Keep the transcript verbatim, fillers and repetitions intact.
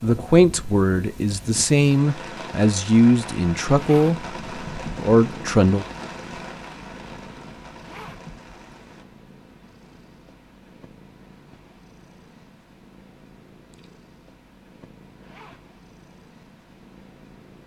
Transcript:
The quaint word is the same as used in truckle or trundle.